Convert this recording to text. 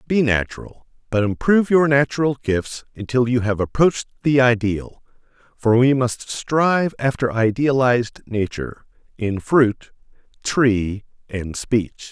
Be natural, but improve your natural gifts until you have approached the ideal. For we must strive after idealized nature in fruit, tree, and speech.